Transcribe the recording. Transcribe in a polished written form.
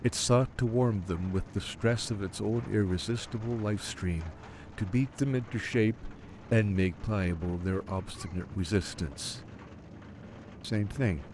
It sought to warm them with the stress of its own irresistible life stream, to beat them into shape and make pliable their obstinate resistance. Same thing.